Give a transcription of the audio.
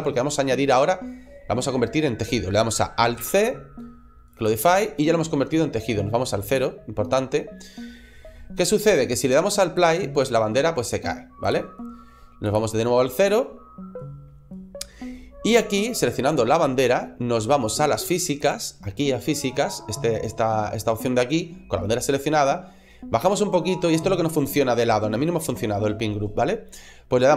porque vamos a añadir ahora, vamos a convertir en tejido. Le damos a Alt-C, Cloudify, y ya lo hemos convertido en tejido. Nos vamos al 0, importante. ¿Qué sucede? Que si le damos al play, pues la bandera pues se cae, ¿vale? Nos vamos de nuevo al 0. Y aquí, seleccionando la bandera, nos vamos a las físicas, aquí a físicas, esta opción de aquí, con la bandera seleccionada. Bajamos un poquito y esto es lo que nos funciona de lado. A mí no me ha funcionado el pin group, ¿vale? Pues le damos